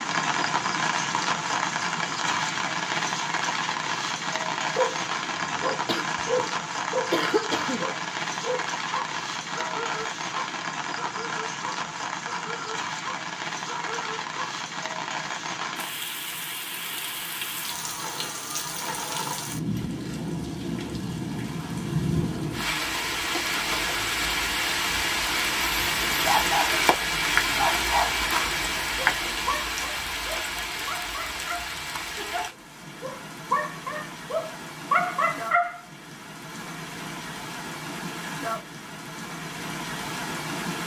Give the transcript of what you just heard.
(no speech)